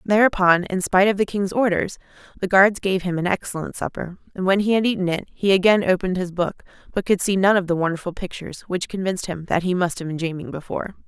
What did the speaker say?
Thereupon, in spite of the king's orders, the guards gave him an excellent supper, and when he had eaten it, he again opened his book, but could see none of the wonderful pictures, which convinced him that he must have been dreaming before.